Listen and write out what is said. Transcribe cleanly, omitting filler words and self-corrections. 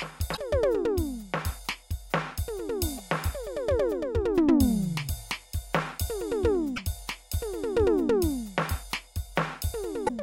(no speech)